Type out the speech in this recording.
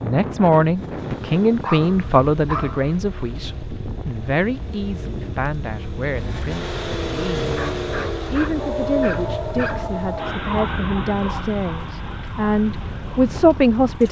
Next morning, the king and queen followed the little grains of wheat, and very easily found out where the Princess had been. Even to the dinner which Dixon had prepared for him downstairs, and, with sopping hospitality,